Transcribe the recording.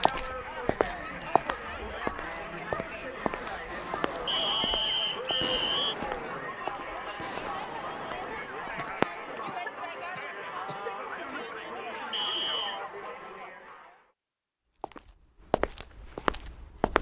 (no speech)